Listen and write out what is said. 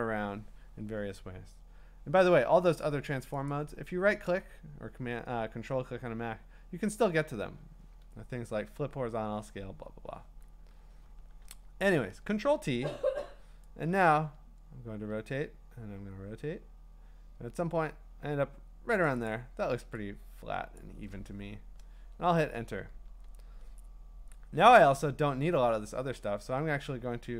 around in various ways. And by the way, all those other transform modes, if you right click or control click on a Mac, you can still get to them. Things like flip horizontal, scale, blah, blah, blah. Anyways, control T, and now I'm going to rotate, and I'm going to rotate. And at some point, I end up right around there. That looks pretty flat and even to me. And I'll hit enter. Now I also don't need a lot of this other stuff, so I'm actually going to